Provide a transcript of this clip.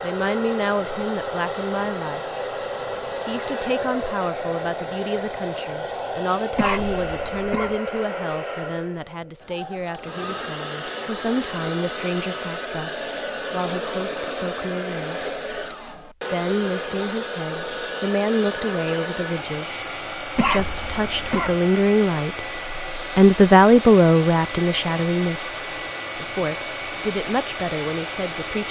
They mind me now of him that blackened my life. He used to take on powerful about the beauty of the country, and all the time he was a-turnin' it into a hell for them that had to stay here after he was gone." For some time the stranger sat thus, while his host spoke no word. Then, lifting his head, the man looked away over the ridges, just touched with the lingering light, and the valley below wrapped in the shadowy mists. The Forts did it much better when he said to preach